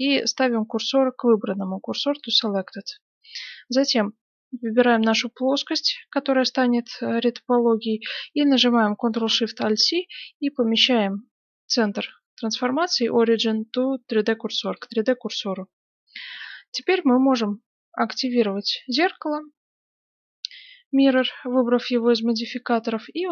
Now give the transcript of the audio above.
и ставим курсор к выбранному, курсор to selected. Затем выбираем нашу плоскость, которая станет ретопологией, и нажимаем Ctrl-Shift-Alt-C и помещаем центр трансформации Origin to 3D курсор, к 3D курсору. Теперь мы можем активировать зеркало, Mirror, выбрав его из модификаторов, и